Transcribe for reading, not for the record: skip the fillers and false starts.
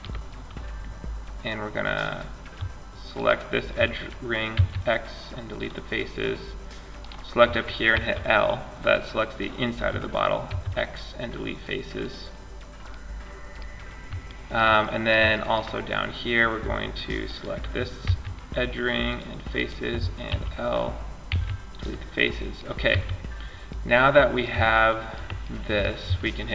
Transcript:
And we're gonna select this edge ring X and delete the faces. Select up here and hit L. That selects the inside of the bottle. X and delete faces. And then also down here we're going to select this edge ring and faces and L, delete the faces. Okay, now that we have this, we can hit